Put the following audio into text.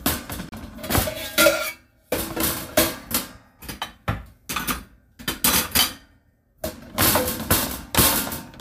(no speech)